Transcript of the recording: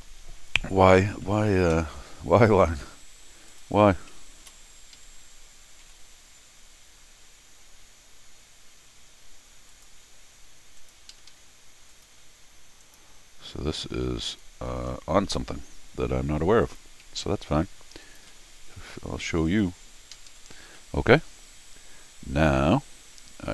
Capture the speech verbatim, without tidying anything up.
Why? Why? Uh, why line? Why? So this is uh, on something that I'm not aware of. So that's fine. I'll show you. Okay. Now